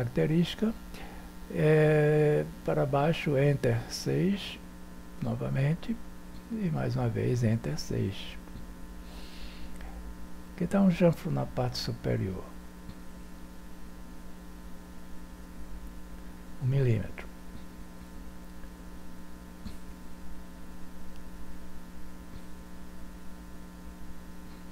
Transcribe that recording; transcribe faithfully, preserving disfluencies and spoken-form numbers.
característica. É, para baixo, Enter seis, novamente, e mais uma vez Enter seis. Aqui está um chanfro na parte superior, um milímetro.